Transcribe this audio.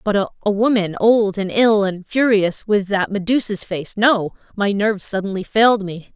But a woman, old and ill and furious, with that Medusa's face, no, my nerves suddenly failed me.